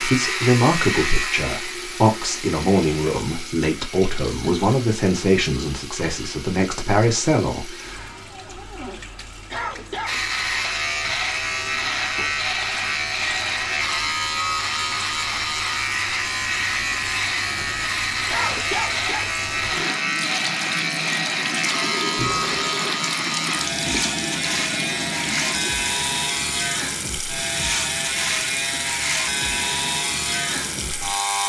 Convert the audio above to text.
This remarkable picture, Box in a Morning Room, Late Autumn, was one of the sensations and successes of the next Paris Salon.